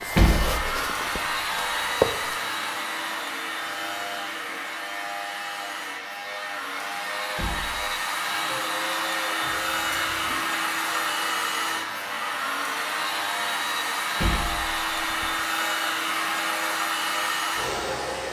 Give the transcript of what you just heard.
(no speech)